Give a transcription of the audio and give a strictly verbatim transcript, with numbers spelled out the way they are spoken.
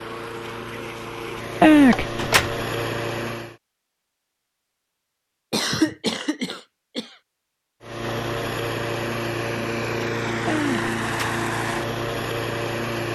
Back.